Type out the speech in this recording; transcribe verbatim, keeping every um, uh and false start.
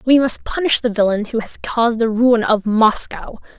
We must punish the villain who has caused the ruin of Moscow.